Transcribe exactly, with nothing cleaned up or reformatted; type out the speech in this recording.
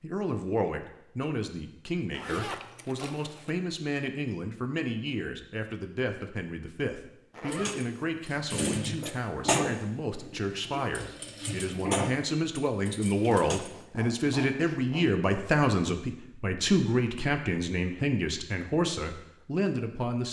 The Earl of Warwick, known as the Kingmaker, was the most famous man in England for many years after the death of Henry the Fifth. He lived in a great castle with two towers higher than most church spires. It is one of the handsomest dwellings in the world and is visited every year by thousands of people. By two great captains named Hengist and Horsa, landed upon the